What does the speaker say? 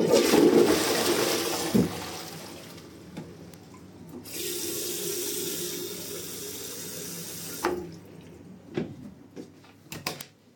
(no speech)